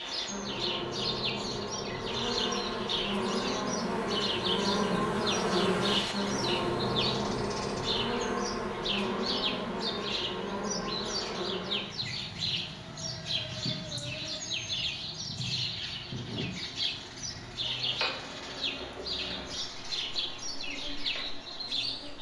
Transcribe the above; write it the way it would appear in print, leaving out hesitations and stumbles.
(no speech)